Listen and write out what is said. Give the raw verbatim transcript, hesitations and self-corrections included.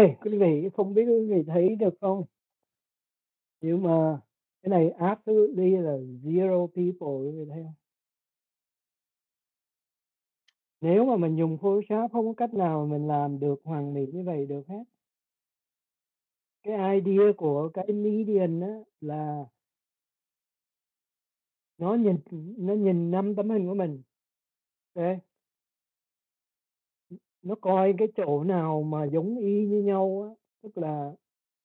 Ê, quý vị không biết quý vị thấy được không? Nhưng mà cái này absolutely là zero people, quý vị thấy không? Nếu mà mình dùng Photoshop không có cách nào mà mình làm được hoàn mỹ như vậy được hết. Cái idea của cái median á là nó nhìn nó nhìn năm tấm hình của mình. Okay. Nó coi cái chỗ nào mà giống y như nhau á, tức là